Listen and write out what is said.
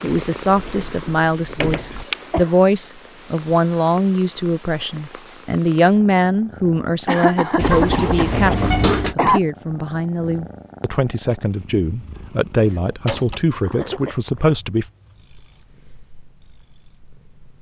It was the softest of mildest voice, the voice of one long used to oppression, and the young man whom Ursula had supposed to be a captain appeared from behind the loom. The 22nd of June, at daylight, I saw 2 frigates which were supposed to be